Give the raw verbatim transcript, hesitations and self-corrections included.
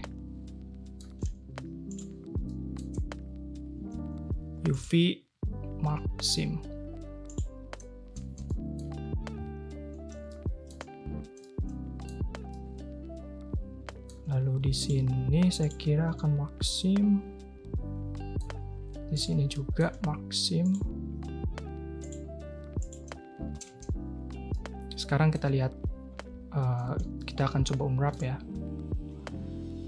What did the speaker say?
U V Mark Sim. Lalu di sini saya kira akan Maxim. Di sini juga Maxim. Sekarang kita lihat, uh, kita akan coba unwrap ya.